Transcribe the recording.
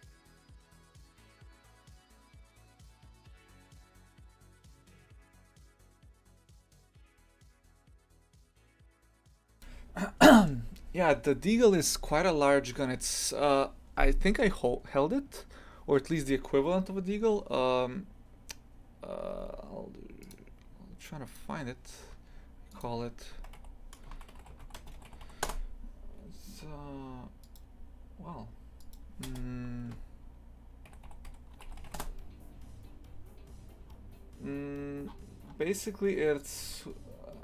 Yeah, the Deagle is quite a large gun. It's I think I held it, or at least the equivalent of a Deagle. I'll try to find it. Call it. It's, well. Basically, it's